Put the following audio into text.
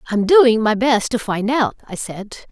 I'm doing my best to find out, I said.